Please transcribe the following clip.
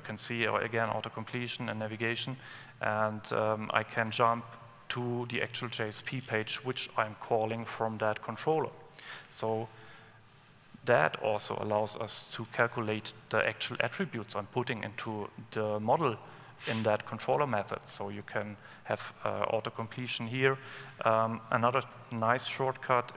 can see, again, auto-completion and navigation, and I can jump to the actual JSP page, which I'm calling from that controller. So that also allows us to calculate the actual attributes I'm putting into the model in that controller method. So you can have auto-completion here. Another nice shortcut